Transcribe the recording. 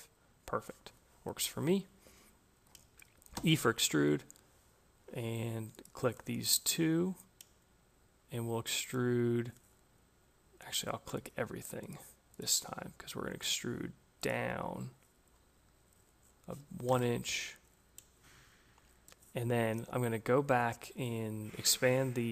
Perfect. Works for me. E for extrude, and click these two, and we'll extrude. Actually, I'll click everything this time because we're going to extrude down 1 inch. And then I'm going to go back and expand the